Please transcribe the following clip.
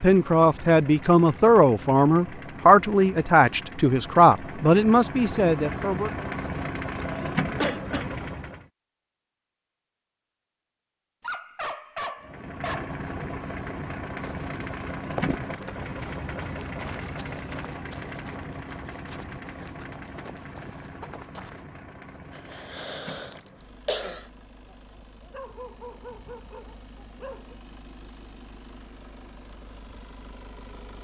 Pencroft had become a thorough farmer, heartily attached to his crop, but it must be said that Herbert